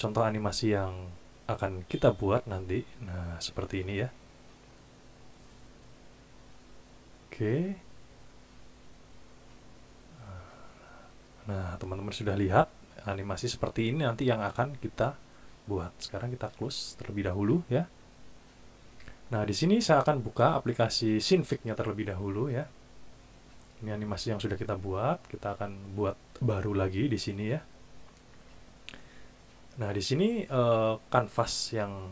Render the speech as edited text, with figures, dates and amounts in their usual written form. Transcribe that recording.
contoh animasi yang akan kita buat nanti. Nah, seperti ini ya. Oke. Nah, teman-teman sudah lihat animasi seperti ini nanti yang akan kita buat. Sekarang kita close terlebih dahulu ya. Nah, di sini saya akan buka aplikasi Synfig-nya terlebih dahulu ya. Ini animasi yang sudah kita buat. Kita akan buat baru lagi di sini ya. Nah, di sini kanvas yang